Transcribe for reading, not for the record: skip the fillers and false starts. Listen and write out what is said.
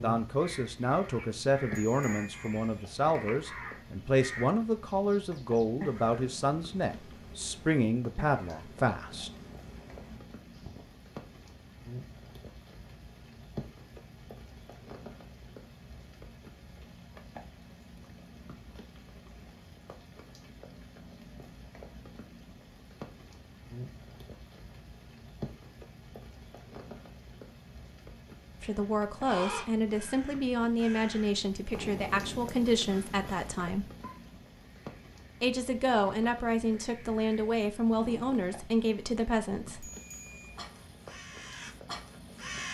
Don Cosus now took a set of the ornaments from one of the salvers and placed one of the collars of gold about his son's neck, springing the padlock fast. The war close, and it is simply beyond the imagination to picture the actual conditions at that time. Ages ago, an uprising took the land away from wealthy owners and gave it to the peasants.